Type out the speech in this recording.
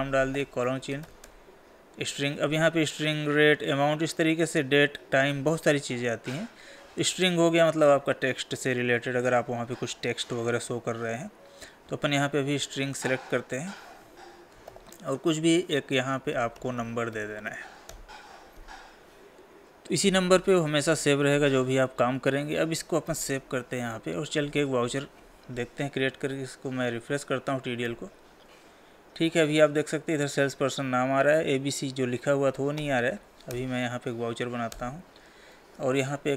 नाम डाल दिए, कॉलम चिन्ह, स्ट्रिंग। अब यहाँ पे स्ट्रिंग, रेट, अमाउंट, इस तरीके से डेट, टाइम, बहुत सारी चीज़ें आती हैं। स्ट्रिंग हो गया मतलब आपका टेक्स्ट से रिलेटेड, अगर आप वहाँ पे कुछ टेक्स्ट वगैरह शो कर रहे हैं तो अपन यहाँ पे अभी स्ट्रिंग सेलेक्ट करते हैं और कुछ भी एक यहाँ पे आपको नंबर दे देना है। तो इसी नंबर पे वो हमेशा सेव रहेगा जो भी आप काम करेंगे। अब इसको अपन सेव करते हैं यहाँ पे और चल के एक वाउचर देखते हैं क्रिएट करके। इसको मैं रिफ्रेश करता हूँ TDL को। ठीक है, अभी आप देख सकते हैं इधर सेल्स पर्सन नाम आ रहा है, ABC जो लिखा हुआ था वो नहीं आ रहा है। अभी मैं यहाँ पे एक वाउचर बनाता हूँ और यहाँ पे